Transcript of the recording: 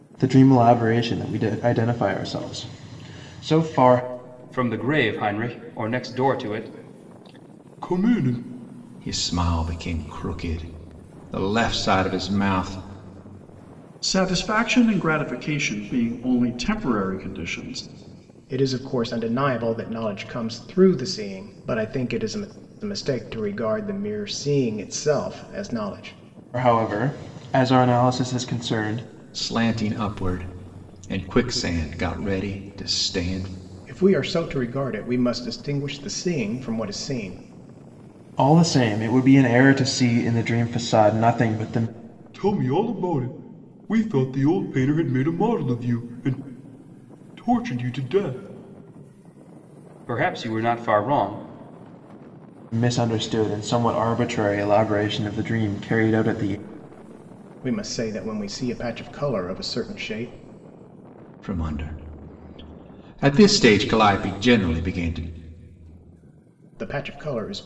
the dream elaboration that we did identify ourselves. So far from the grave, Heinrich, or next door to it. Come in. His smile became crooked. The left side of his mouth. Satisfaction and gratification being only temporary conditions. It is, of course, undeniable that knowledge comes through the seeing, but I think it is a mistake to regard the mere seeing itself as knowledge. However, as our analysis is concerned, slanting upward, and quicksand got ready to stand. If we are so to regard it, we must distinguish the seeing from what is seen. All the same, it would be an error to see in the dream facade nothing but the... Tell me all about it. We thought the old painter had made a model of you and tortured you to death. Perhaps you were not far wrong. Misunderstood and somewhat arbitrary elaboration of the dream carried out at the... We must say that when we see a patch of color of a certain shade... From under. At this stage, Calliope generally began to... The patch of color is